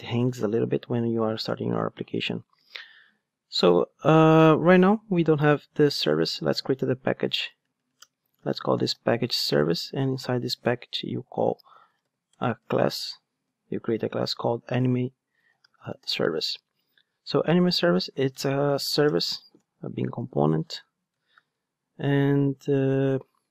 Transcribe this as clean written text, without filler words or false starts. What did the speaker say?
hangs a little bit when you are starting your application. So right now we don't have this service. Let's create the package. Let's call this package service, and inside this package you call a class. You create a class called anime service. So anime service, it's a service, a Bean component, and